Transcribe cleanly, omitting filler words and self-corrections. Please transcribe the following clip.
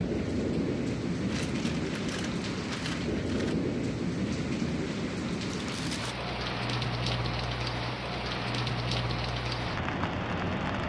(no speech)